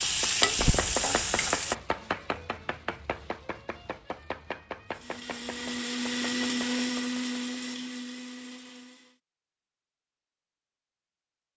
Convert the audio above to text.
(no speech)